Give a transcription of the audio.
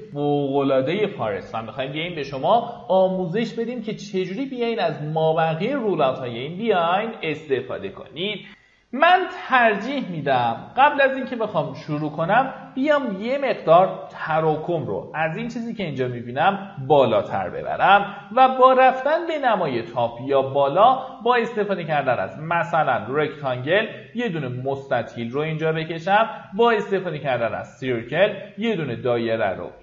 فوق‌العاده پارس و میخوایم بیایم به شما آموزش بدیم که چجوری بیاین از مابقی رول‌آوت‌های این بیاین استفاده کنید. من ترجیح میدم قبل از اینکه بخوام شروع کنم بیام یه مقدار تراکم رو از این چیزی که اینجا میبینم بالاتر ببرم و با رفتن به نمای تاپ یا بالا با استفاده کردن از مثلا رکتانگل یه دونه مستطیل رو اینجا بکشم، با استفاده کردن از سیرکل یه دونه دایره رو